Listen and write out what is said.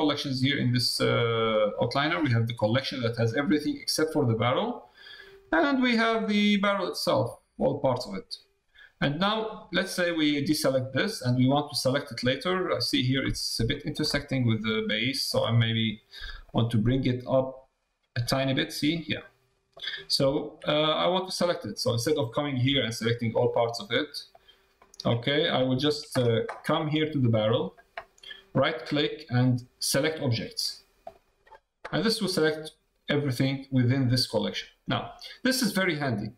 collections here in this outliner. We have the collection that has everything except for the barrel, and we have the barrel itself, all parts of it. And now let's say we deselect this and we want to select it later. I see here it's a bit intersecting with the base, so I maybe want to bring it up a tiny bit. See, yeah. So I want to select it. So instead of coming here and selecting all parts of it, okay, I will just come here to the barrel, right click and select objects. And this will select everything within this collection. Now, this is very handy.